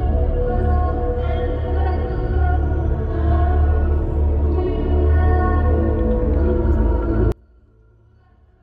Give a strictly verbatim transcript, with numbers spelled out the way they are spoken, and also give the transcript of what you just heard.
(no speech)